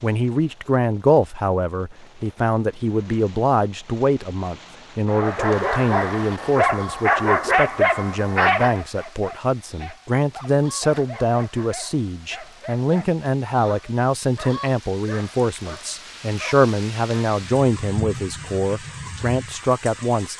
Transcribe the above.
When he reached Grand Gulf, however, he found that he would be obliged to wait a month in order to obtain the reinforcements which he expected from General Banks at Port Hudson. Grant then settled down to a siege, and Lincoln and Halleck now sent him ample reinforcements, and Sherman having now joined him with his corps, Grant struck at once